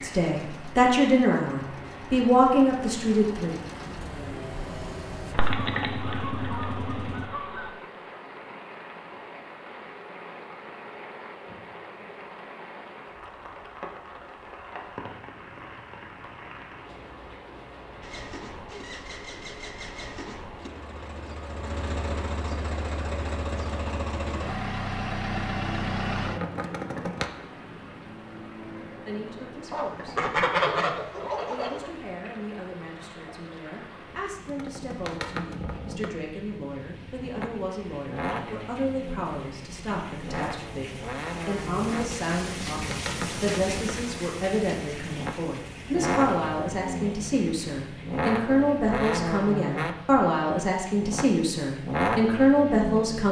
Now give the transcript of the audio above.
Stay. That's your dinner hour. Be walking up the street at 3. Then each of his followers. Mr. Hare and the other magistrates in New York asked them to step over to me. Mr. Drake and the lawyer, for the other was a lawyer, were utterly powerless to stop the catastrophe. An ominous sound of talking. The justices were evidently coming forward. Miss Carlyle is asking to see you, sir. And Colonel Bethel's come again. Carlyle is asking to see you, sir. And Colonel Bethel's come